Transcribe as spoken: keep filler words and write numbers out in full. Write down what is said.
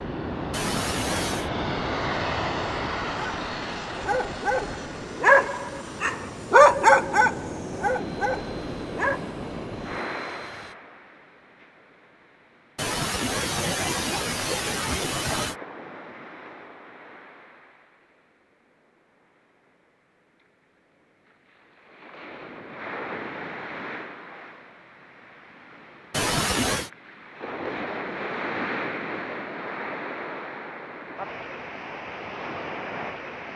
(no speech)